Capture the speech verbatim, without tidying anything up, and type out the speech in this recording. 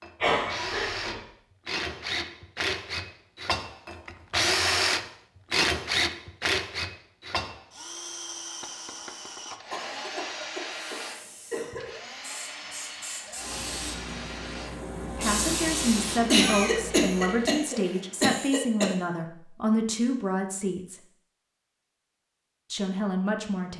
Passengers in the Seven Oaks and Lumberton stage sat facing one another on the two broad seats, shown Helen much more attention.